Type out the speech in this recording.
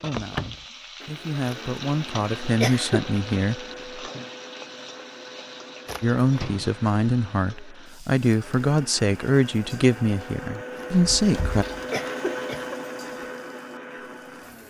Oh 9. If you have but one thought of him who sent me here, your own peace of mind and heart, I do, for God's sake, urge you to give me a hearing. For God's sake,